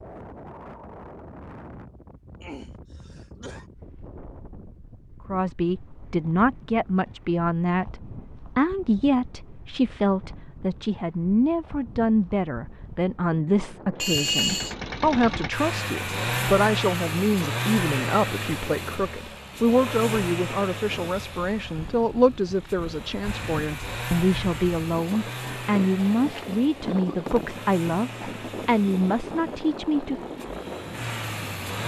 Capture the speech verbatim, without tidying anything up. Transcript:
Crosby did not get much beyond that, and yet she felt that she had never done better than on this occasion. I'll have to trust you, but I shall have means of evening up if you play crooked. We worked over you with artificial respiration till it looked as if there was a chance for you. And we shall be alone, and you must read to me the books I love, and you must not teach me to